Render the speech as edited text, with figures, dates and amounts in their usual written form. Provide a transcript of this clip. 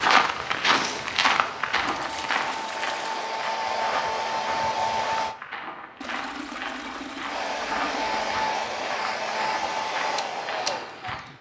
(no speech)